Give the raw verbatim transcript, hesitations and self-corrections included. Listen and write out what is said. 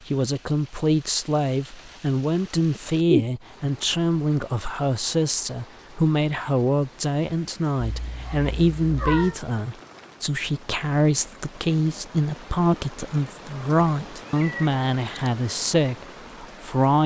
He was a complete slave, and went in fear and trembling of her sister, who made her work day and night, and even beat her. So she carries the keys in the pocket of the right young man had is sick, for I